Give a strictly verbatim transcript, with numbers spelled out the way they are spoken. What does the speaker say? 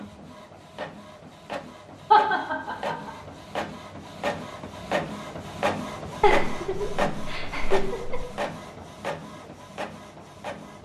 (no speech)